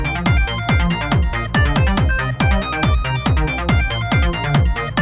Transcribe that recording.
(no speech)